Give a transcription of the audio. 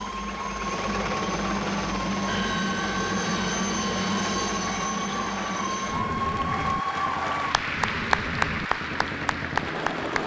(no speech)